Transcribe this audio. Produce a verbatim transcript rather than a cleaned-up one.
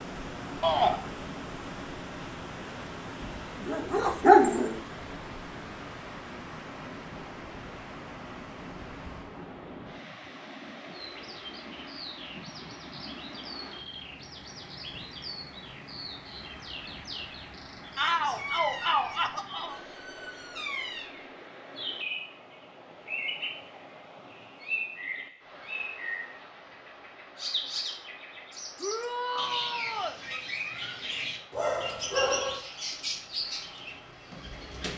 (no speech)